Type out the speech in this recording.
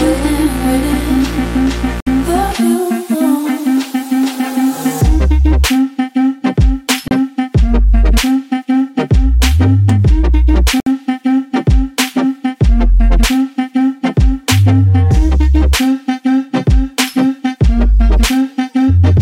(no speech)